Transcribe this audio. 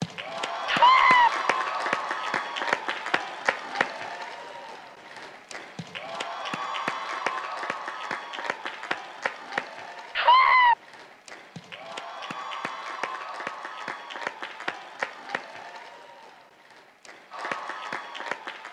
(no speech)